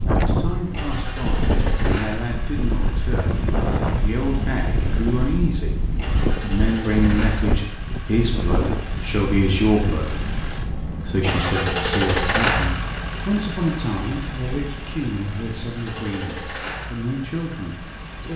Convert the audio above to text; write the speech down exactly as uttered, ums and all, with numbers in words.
As time passed by, and the lad did not return, the old hag grew uneasy, and then bringing the message, "His blood shall be as your blood," so she said to the sea what had happened. Once upon a time there lived a king who had seven queens, but no children.